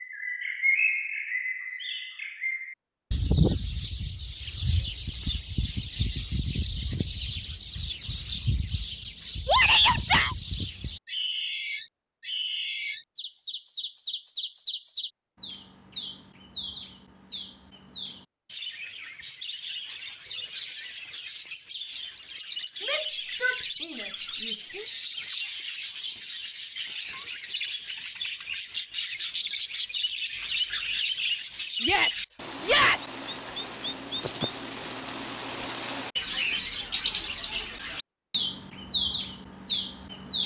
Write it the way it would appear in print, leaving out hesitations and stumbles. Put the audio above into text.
You see? Yes! Yes!